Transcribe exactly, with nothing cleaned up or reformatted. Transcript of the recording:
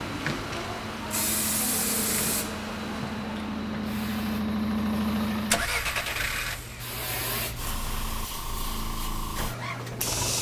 (no speech)